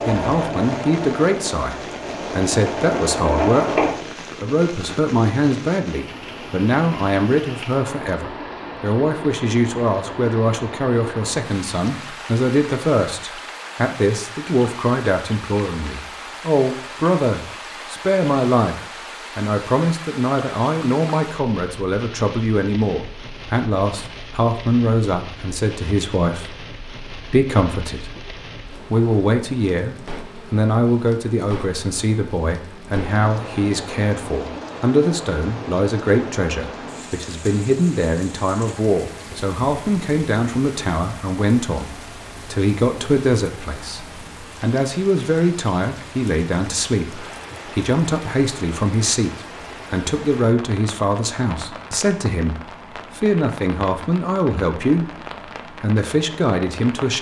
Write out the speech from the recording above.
Then Halfman heaved a great sigh and said that was hard work. The rope has hurt my hands badly, but now I am rid of her forever. Your wife wishes you to ask whether I shall carry off your second son as I did the first. At this the dwarf cried out imploringly, "Oh, brother, spare my life, and I promise that neither I nor my comrades will ever trouble you any more." At last Halfman rose up and said to his wife, "Be comforted. We will wait a year, and then I will go to the ogress and see the boy and how he is cared for. Under the stone lies a great treasure, which has been hidden there in time of war." So Halfman came down from the tower and went on, till he got to a desert place. And as he was very tired, he lay down to sleep. He jumped up hastily from his seat, and took the road to his father's house. He said to him, "Fear nothing, Halfman, I will help you." And the fish guided him to a